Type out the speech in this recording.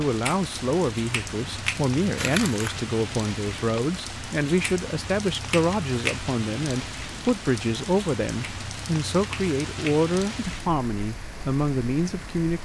to allow slower vehicles or mere animals to go upon those roads, and we should establish garages upon them and footbridges over them, and so create order and harmony among the means of communication